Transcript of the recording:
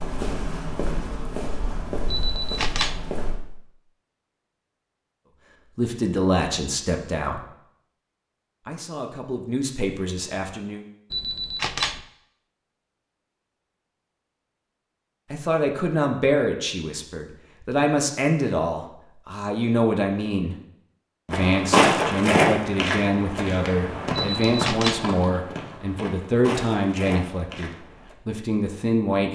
Lifted the latch and stepped out. I saw a couple of newspapers this afternoon. I thought I could not bear it, she whispered, that I must end it all. You know what I mean. Advance, Jenny flected again with the other, advanced once more, and for the third time genuflected, lifting the thin white